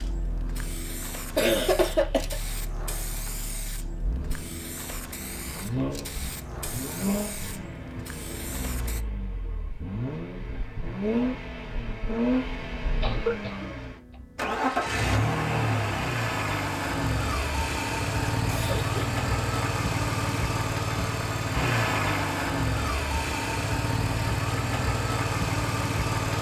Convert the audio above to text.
(no speech)